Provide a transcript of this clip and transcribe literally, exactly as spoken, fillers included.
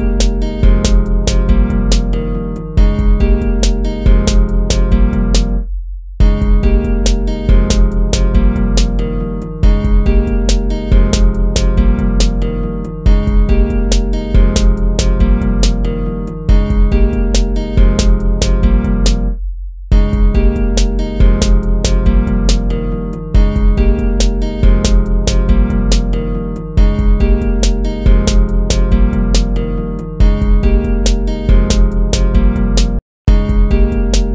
(no speech)